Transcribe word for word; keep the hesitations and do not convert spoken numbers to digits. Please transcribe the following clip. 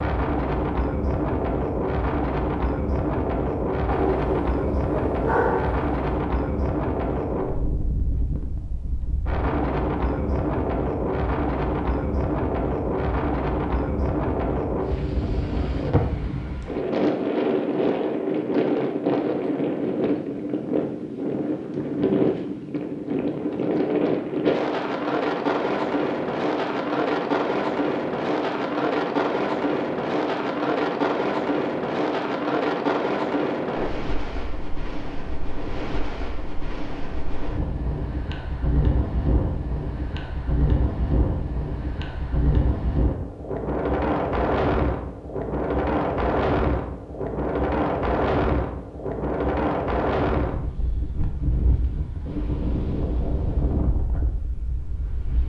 (no speech)